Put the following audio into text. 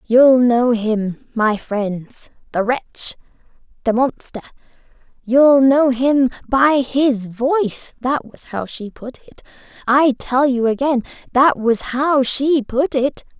You'll know him, my friends, the wretch, the monster. You'll know him by his voice. That was how she put it. I tell you again, that was how she put it.